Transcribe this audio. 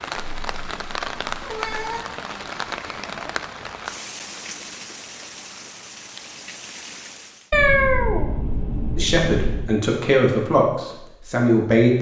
The shepherd and took care of the flocks. Samuel bathed